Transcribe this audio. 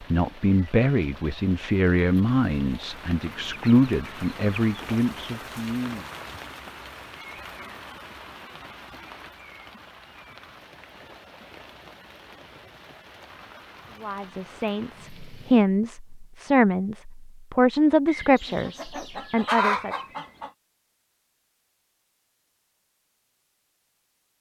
not been buried with inferior minds and excluded from every glimpse of community. Lives of saints, hymns, sermons, portions of the scriptures, and other such